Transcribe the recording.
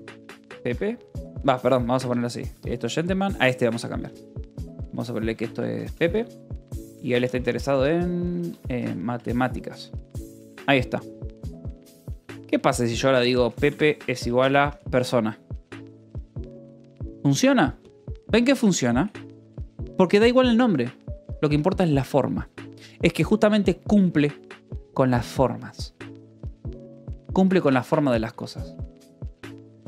Pepe. Perdón, vamos a ponerlo así. Esto es Gentleman. A este vamos a cambiar. Vamos a ponerle que esto es Pepe. Y él está interesado en matemáticas. Ahí está. ¿Qué pasa si yo ahora digo Pepe es igual a persona? ¿Funciona? ¿Ven que funciona? Porque da igual el nombre. Lo que importa es la forma. Es que justamente cumple con las formas. Cumple con la forma de las cosas.